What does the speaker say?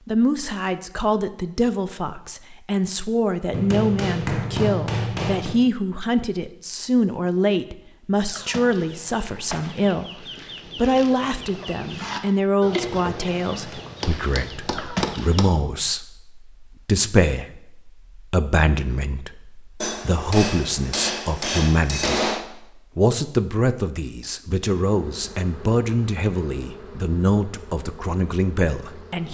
The Moosehides called it the devil fox, and swore that no man could kill, that he who hunted it soon or late must surely suffer some ill. But I laughed at them and their old squaw tales. Regret, remorse, despair, abandonment, the hopelessness of humanity. Was it the breath of these which arose and burdened heavily the note of the chronicling bell? And